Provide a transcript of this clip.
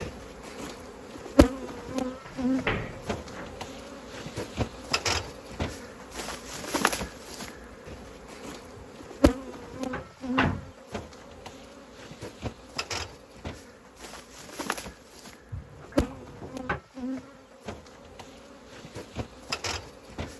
(no speech)